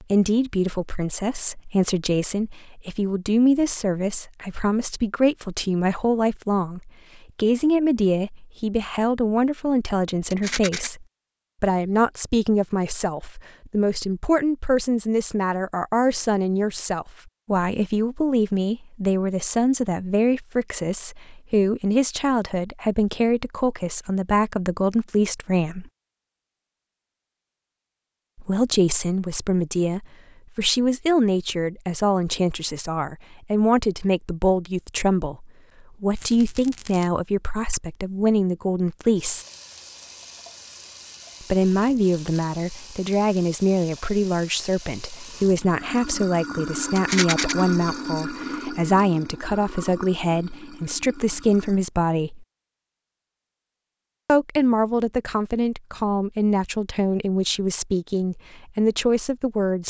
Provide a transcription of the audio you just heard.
"Indeed, beautiful Princess," answered Jason, "if you will do me this service, I promise to be grateful to you my whole life long." Gazing at Medea, he beheld a wonderful intelligence in her face. "But I am not speaking of myself. The most important persons in this matter are our son and yourself." "Why, if you will believe me, they were the sons of that very Phrixus who, in his childhood, had been carried to Colchis on the back of the golden fleeced ram." "Well, Jason," whispered Medea, for she was ill-natured, as all enchantresses are, and wanted to make the bold youth tremble, "what do you think now of your prospect of winning the golden fleece?" "But in my view of the matter, the dragon is merely a pretty large serpent, who is not half so likely to snap me up at one mouthful as I am to cut off his ugly head and strip the skin from his body." Spoke and marveled at the confident, calm, and natural tone in which she was speaking, and the choice of the words